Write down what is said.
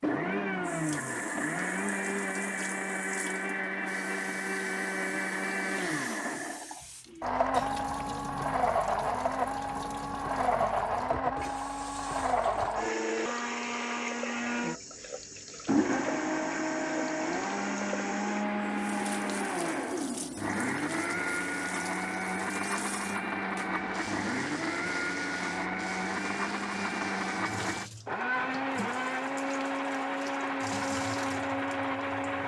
(no speech)